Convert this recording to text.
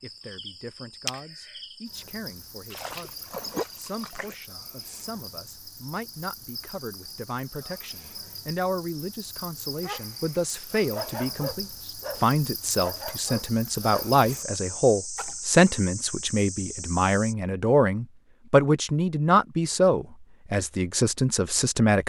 If there be different gods, each caring for his part, some portion of some of us might not be covered with divine protection, and our religious consolation would thus fail to be complete. Finds itself to sentiments about life as a whole, sentiments which may be admiring and adoring, but which need not be so, as the existence of systematic